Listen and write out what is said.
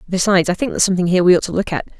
Besides, I think there's something here we ought to look at.